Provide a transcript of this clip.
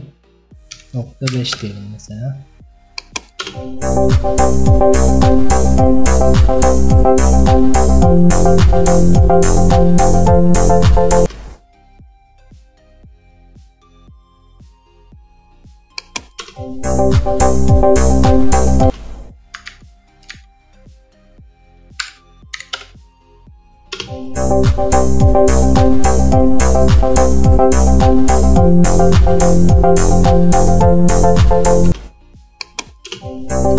0.5 diyelim mesela.